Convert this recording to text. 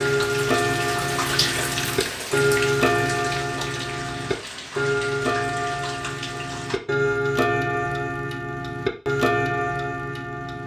(no speech)